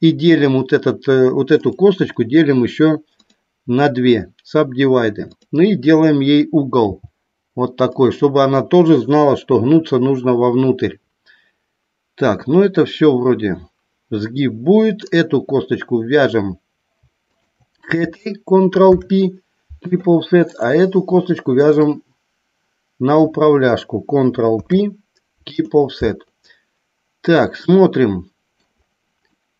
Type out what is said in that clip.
И делим вот эту косточку делим еще на 2. Subdivide. Ну и делаем ей угол. Вот такой, чтобы она тоже знала, что гнуться нужно вовнутрь. Так, ну это все вроде сгиб будет. Эту косточку вяжем к этой, Ctrl-P, Keep Offset, а эту косточку вяжем на управляшку, Ctrl-P, Keep Offset. Так, смотрим.